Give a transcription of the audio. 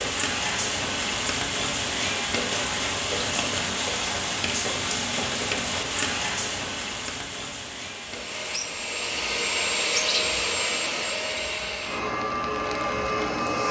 (no speech)